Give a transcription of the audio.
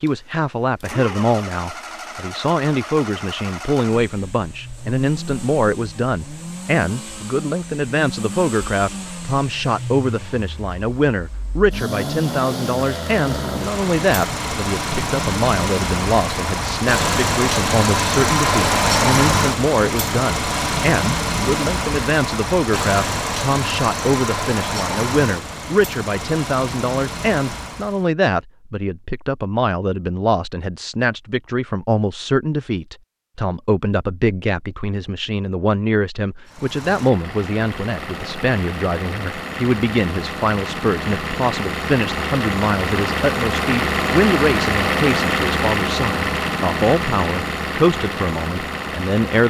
He was half a lap ahead of them all now, but he saw Andy Foger's machine pulling away from the bunch. In an instant more, it was done. And, a good length in advance of the Foger craft, Tom shot over the finish line, a winner, richer by $10,000, and, not only that, but he had picked up a mile that had been lost and had snatched victory from almost certain defeat. In an instant more, it was done. And, a good length in advance of the Foger craft, Tom shot over the finish line, a winner, richer by $10,000, and, not only that, but he had picked up a mile that had been lost and had snatched victory from almost certain defeat. Tom opened up a big gap between his machine and the one nearest him, which at that moment was the Antoinette with the Spaniard driving her. He would begin his final spurt and, if possible, finish the 100 miles at his utmost speed, win the race, and then hasten to his father's side. Off all power, coasted for a moment, and then ere the